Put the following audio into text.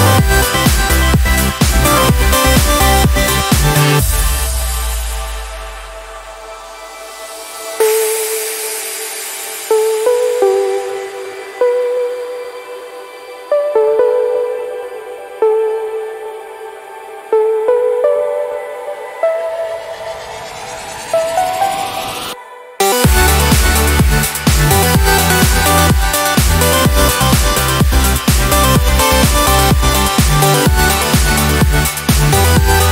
(no speech)